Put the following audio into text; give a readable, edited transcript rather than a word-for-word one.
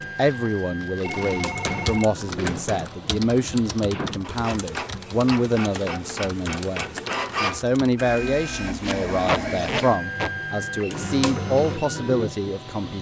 Everyone will agree from what has been said that the emotions may be compounded one with another in so many ways, and so many variations may arise therefrom, as to exceed all possibility of computation.